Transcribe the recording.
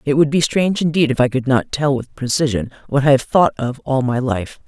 It would be strange indeed if I could not tell with precision what I have thought of all my life.